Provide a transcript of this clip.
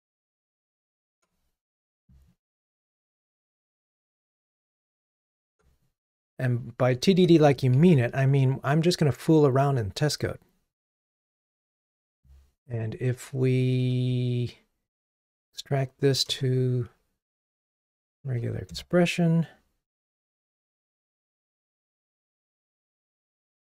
And by TDD like you mean it, I mean, I'm just going to fool around in test code. And if we extract this to regular expression,